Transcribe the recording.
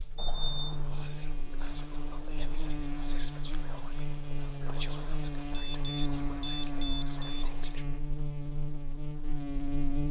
(no speech)